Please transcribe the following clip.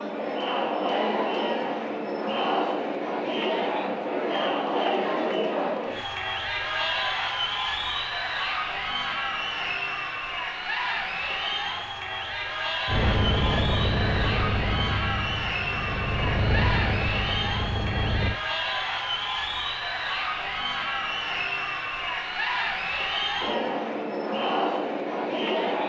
(no speech)